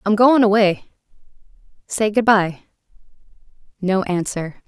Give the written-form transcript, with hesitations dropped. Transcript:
I'm going away. Say goodbye. No answer.